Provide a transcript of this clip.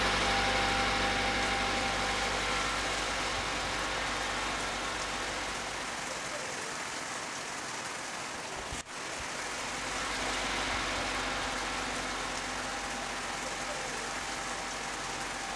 (no speech)